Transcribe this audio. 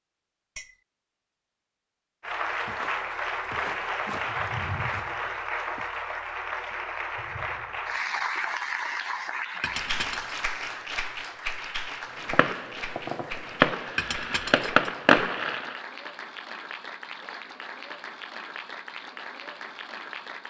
(no speech)